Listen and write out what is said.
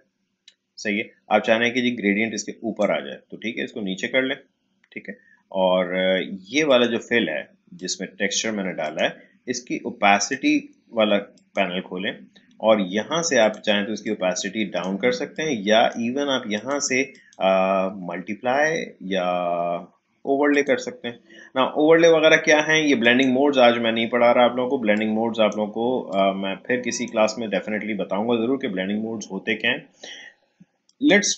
सही है। आप चाह रहे हैं कि जी ग्रेडियंट इसके ऊपर आ जाए, तो ठीक है, इसको नीचे कर ले, ठीक है। और ये वाला जो फिल है जिसमें टेक्सचर मैंने डाला है, इसकी ओपेसिटी वाला पैनल खोलें और यहाँ से आप चाहें तो इसकी ओपेसिटी डाउन कर सकते हैं, या इवन आप यहाँ से मल्टीप्लाई या ओवरले कर सकते हैं ना। ओवरले वगैरह क्या है, ये ब्लेंडिंग मोड्स आज मैं नहीं पढ़ा रहा आप लोगों को। ब्लेंडिंग मोड्स आप लोगों को मैं फिर किसी क्लास में डेफिनेटली बताऊंगा ज़रूर कि ब्लेंडिंग मोड्स होते क्या हैं। लेट्स